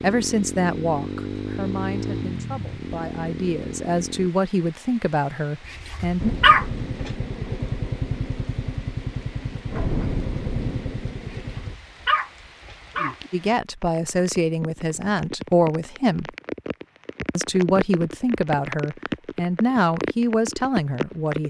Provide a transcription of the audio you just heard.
Ever since that walk, her mind had been troubled by ideas as to what he would think about her, and beget by associating with his aunt or with him, as to what he would think about her, and now he was telling her what he